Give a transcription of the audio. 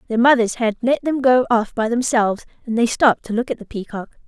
Their mothers had let them go off by themselves, and they stopped to look at the peacock.